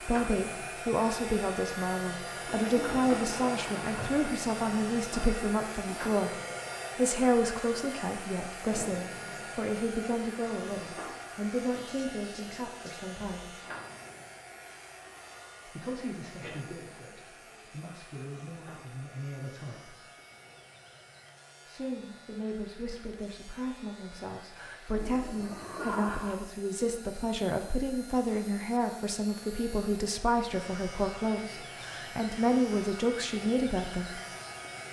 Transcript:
Bobby, who also beheld this marvel, uttered a cry of astonishment and threw herself on her knees to pick them up from the floor. His hair was closely cut, yet bristling, for it had begun to grow a little, and did not cleave into cut for some time. Because he was especially built for it, Muscular was more active than any other type. Soon the neighbours whispered their surprise among themselves, for Tephany had not been able to resist the pleasure of putting a feather in her hair for some of the people who despised her for her poor clothes, and many were the jokes she made about them.